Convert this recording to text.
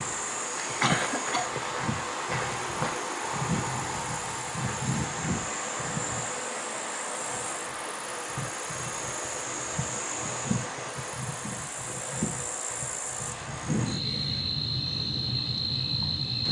(no speech)